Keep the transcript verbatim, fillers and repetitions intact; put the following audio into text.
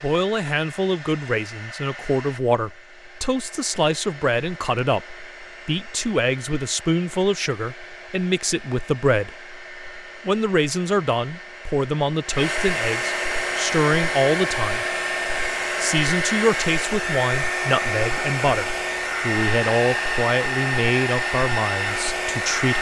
Boil a handful of good raisins in a quart of water. Toast a slice of bread and cut it up. Beat two eggs with a spoonful of sugar and mix it with the bread. When the raisins are done, pour them on the toast and eggs, stirring all the time. Season to your taste with wine, nutmeg, and butter. We had all quietly made up our minds to treat